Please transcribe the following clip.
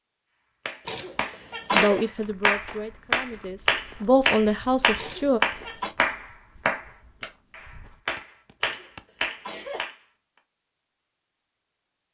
Though it had brought great calamities, both on the house of Stuart